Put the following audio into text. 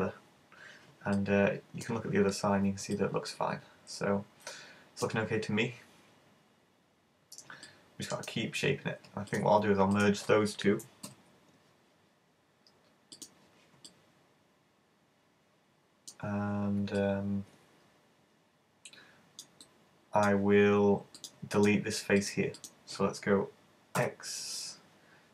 and you can look at the other side and you can see that it looks fine. So it's looking okay to me. We just got to keep shaping it. I think what I'll do is I'll merge those two. And I will delete this face here. So let's go X,